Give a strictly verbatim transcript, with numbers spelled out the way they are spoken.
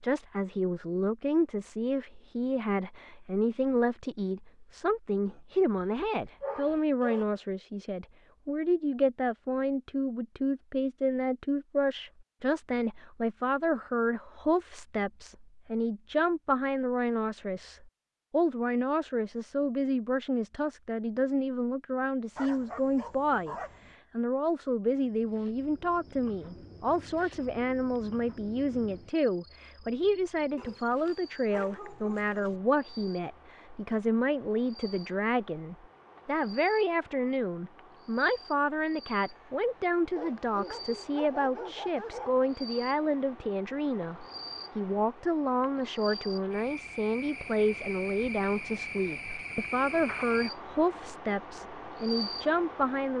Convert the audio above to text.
Just as he was looking to see if he had anything left to eat, something hit him on the head. Ptolemy Rhinoceros, he said, "Where did you get that fine tube with toothpaste in that toothbrush?" Just then, my father heard hoof steps, and he jumped behind the rhinoceros. Old Rhinoceros is so busy brushing his tusk that he doesn't even look around to see who's going by. And they're all so busy they won't even talk to me. All sorts of animals might be using it too, but he decided to follow the trail no matter what he met, because it might lead to the dragon. That very afternoon, my father and the cat went down to the docks to see about ships going to the island of Tangerina. He walked along the shore to a nice sandy place and lay down to sleep. My father heard hoof steps, and he jumped behind the